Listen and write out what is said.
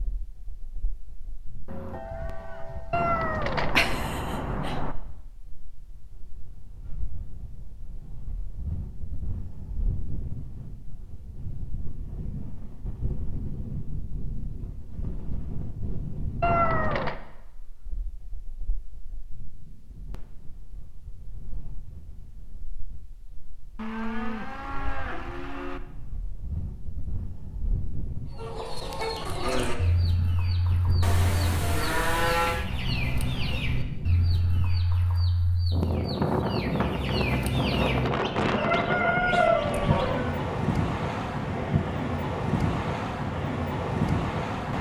(no speech)